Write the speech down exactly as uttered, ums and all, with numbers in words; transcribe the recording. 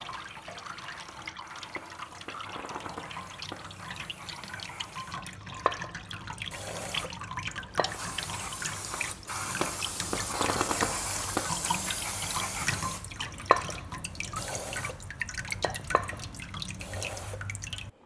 (no speech)